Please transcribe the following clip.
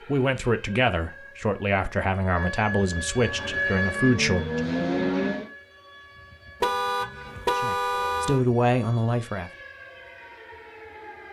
We went through it together, shortly after having our metabolism switched during a food shortage. Stowed away on the life raft.